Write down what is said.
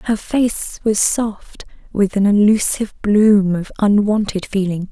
Her face was soft, with an elusive bloom of unwanted feeling.